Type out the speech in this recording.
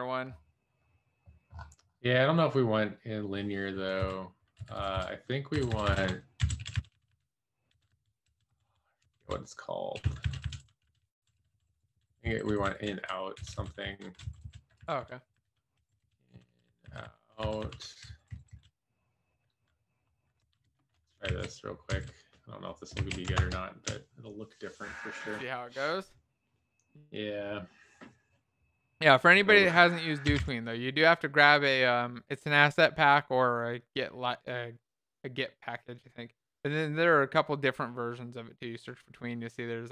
one? Yeah, I don't know if we want in linear though. I think we want what it's called. I think we want in out something. Oh, okay. In out. Let's try this real quick. I don't know if this will be good or not, but it'll look different for sure. See how it goes? Yeah. Yeah, for anybody that hasn't used DoTween though, you do have to grab a it's an asset pack or a Git package, I think. And then there are a couple different versions of it too. You search between, you see there's